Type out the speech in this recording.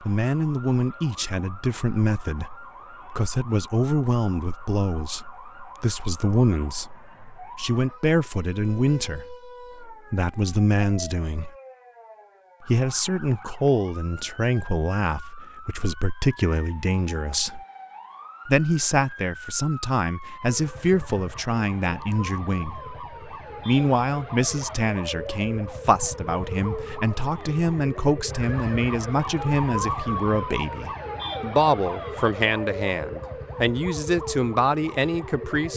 The man and the woman each had a different method. Cosette was overwhelmed with blows. This was the woman's. She went barefooted in winter. That was the man's doing. He had a certain cold and tranquil laugh, which was particularly dangerous. Then he sat there for some time as if fearful of trying that injured wing. Meanwhile, Mrs. Tanager came and fussed about him, and talked to him and coaxed him and made as much of him as if he were a baby. Bobble from hand to hand, and uses it to embody any caprice